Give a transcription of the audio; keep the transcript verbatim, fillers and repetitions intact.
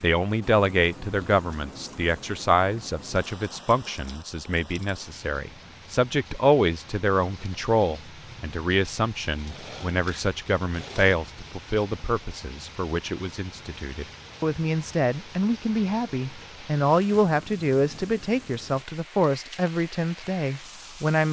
They only delegate to their governments the exercise of such of its functions as may be necessary, subject always to their own control, and to reassumption whenever such government fails to fulfill the purposes for which it was instituted. With me instead, and we can be happy. And all you will have to do is to betake yourself to the forest every tenth day, when I